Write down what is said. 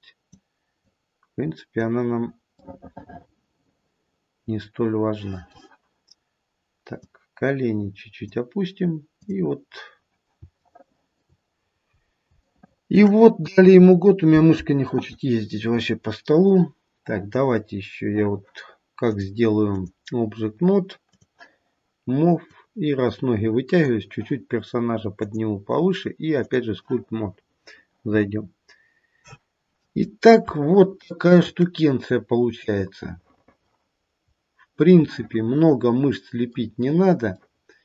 В принципе, она нам не столь важна. Так, колени чуть-чуть опустим. И вот дали ему год. У меня мышка не хочет ездить вообще по столу. Так, давайте еще я вот как сделаю Object Mode, Move. И раз ноги вытягиваюсь, чуть-чуть персонажа подниму повыше. И опять же Sculpt Mode зайдем. Итак, вот такая штукенция получается. В принципе, много мышц лепить не надо.